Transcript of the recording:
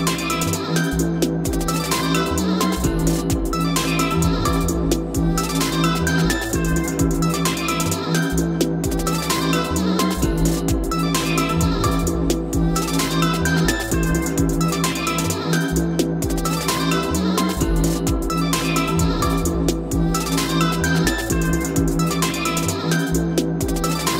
(no speech)